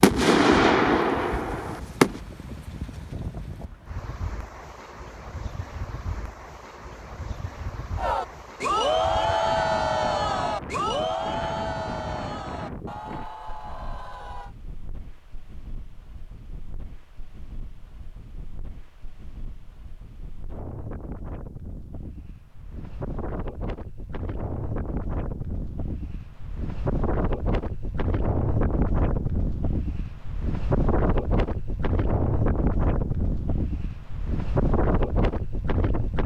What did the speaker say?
(no speech)